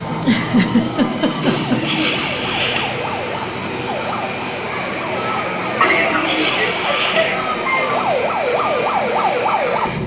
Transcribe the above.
(no speech)